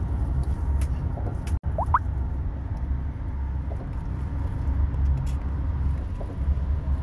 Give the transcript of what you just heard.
(no speech)